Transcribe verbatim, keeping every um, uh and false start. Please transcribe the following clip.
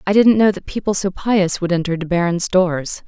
I didn't know that people so pious would enter de Baron's doors.